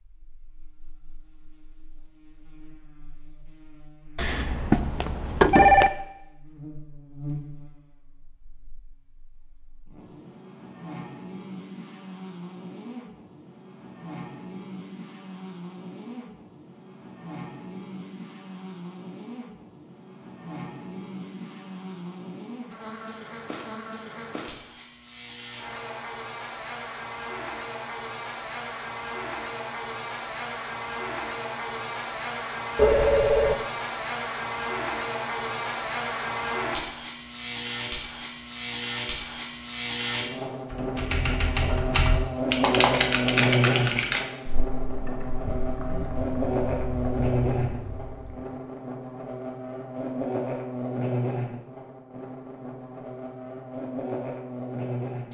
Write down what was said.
(no speech)